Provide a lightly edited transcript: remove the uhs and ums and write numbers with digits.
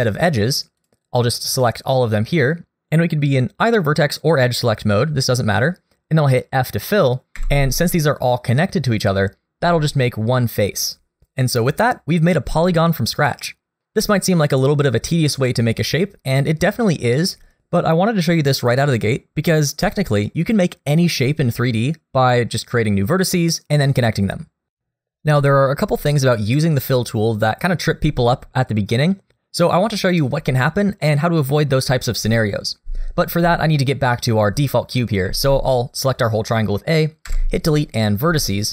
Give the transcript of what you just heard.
of edges, I'll just select all of them here, and we could be in either vertex or edge select mode. This doesn't matter. And then I'll hit F to fill. And since these are all connected to each other, that'll just make one face. And so with that, we've made a polygon from scratch. This might seem like a little bit of a tedious way to make a shape, and it definitely is, but I wanted to show you this right out of the gate because technically you can make any shape in 3D by just creating new vertices and then connecting them. Now, there are a couple things about using the fill tool that kind of trip people up at the beginning. So I want to show you what can happen and how to avoid those types of scenarios. But for that, I need to get back to our default cube here. So I'll select our whole triangle with A, hit delete and vertices,